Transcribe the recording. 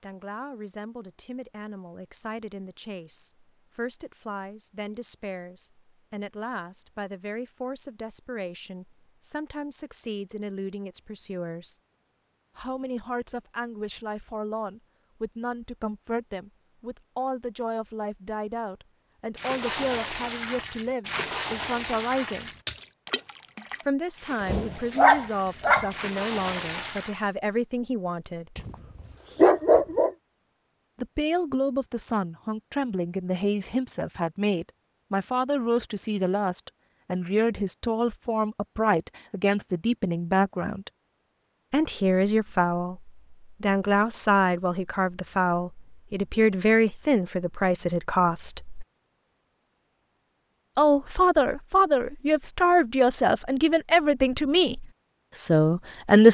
Danglars resembled a timid animal excited in the chase. First it flies, then despairs, and at last, by the very force of desperation, sometimes succeeds in eluding its pursuers. How many hearts of anguish lie forlorn, with none to comfort them, with all the joy of life died out, and all the fear of having yet to live in front arising. From this time, the prisoner resolved to suffer no longer, but to have everything he wanted. The pale globe of the sun hung trembling in the haze himself had made. My father rose to see the last, and reared his tall form upright against the deepening background. "And here is your fowl." Danglars sighed while he carved the fowl. It appeared very thin for the price it had cost. "Oh, father, father, you have starved yourself and given everything to me." "So, and the